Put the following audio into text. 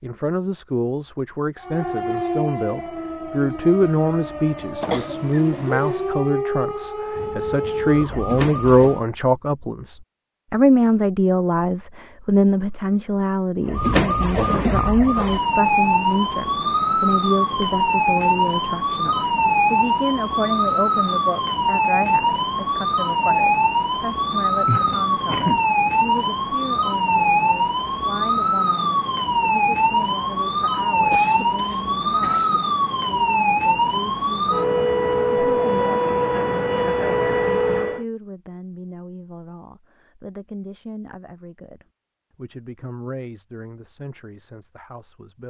In front of the schools, which were extensive and stone-built, grew 2 enormous beeches with smooth mouse-colored trunks, as such trees will only grow on chalk uplands. Every man's ideal lies within the potentialities of nature, for only by expressing his nature can ideals possess authority or attraction. The deacon accordingly opened the book after I had, as custom required, pressed my lips upon the cover. He was a queer old man, blind of one eye, but he could stand wide awake for hours, reading and sometimes waiting with those blue cheese eyes, which were conducted certainly to the heart, and solitude would then be no evil at all, but the condition of every good, which had become raised during the centuries since the house was built.